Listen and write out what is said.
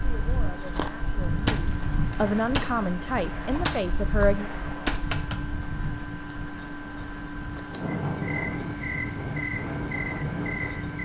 of an uncommon type in the face of her